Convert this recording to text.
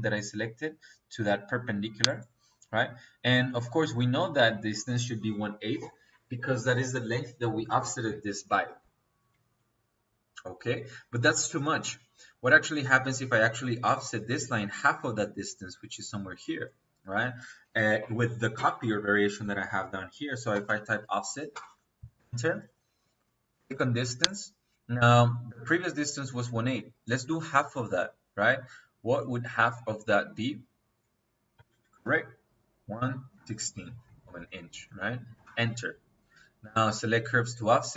that I selected to that perpendicular, right? And of course, we know that distance should be 1/8 because that is the length that we offsetted this by. Okay, but that's too much. What actually happens if I actually offset this line half of that distance, which is somewhere here, right? With the copier variation that I have down here. So if I type offset, enter, click on distance. Now, the previous distance was 1/8. Let's do half of that, right? What would half of that be? Right, 1/16 of an inch, right? Enter. Now select curves to offset.